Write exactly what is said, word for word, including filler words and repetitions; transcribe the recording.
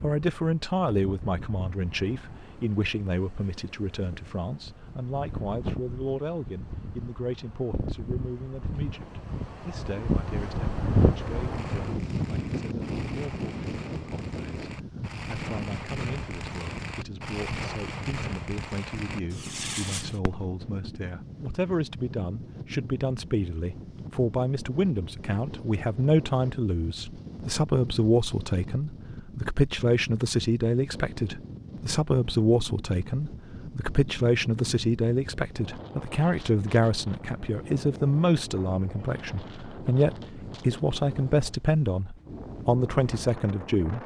For I differ entirely with my Commander-in-Chief in wishing they were permitted to return to France, and likewise with Lord Elgin in the great importance of removing them from Egypt. This day, my dearest Emma, which gave me joy, I consider more fortunate confidence, and by my coming into this world, it has brought me so intimately acquainted with you, who my soul holds most dear. Whatever is to be done, should be done speedily, for by Mister Wyndham's account, we have no time to lose. The suburbs of Warsaw taken, the capitulation of the city daily expected. The suburbs of Warsaw taken, the capitulation of the city daily expected. But the character of the garrison at Capua is of the most alarming complexion, and yet is what I can best depend on. On the twenty-second of June,